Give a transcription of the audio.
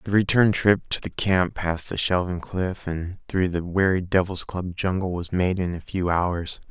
The return trip to the camp past the shelving cliff and through the weary Devil's Club jungle was made in a few hours.